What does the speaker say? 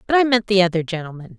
But I meant the other gentleman.